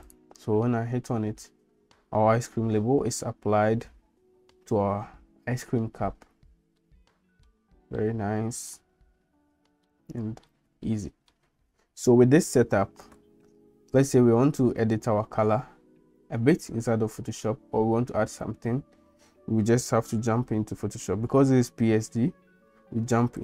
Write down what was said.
So when I hit on it, our ice cream label is applied to our ice cream cup. Very nice and easy. So with this setup, let's say we want to edit our color a bit inside of Photoshop, or we want to add something, we just have to jump into Photoshop. Because it is PSD, we jump